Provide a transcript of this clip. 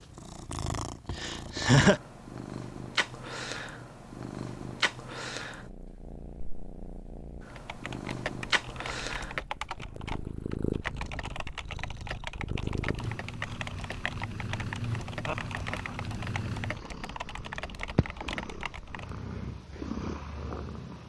(no speech)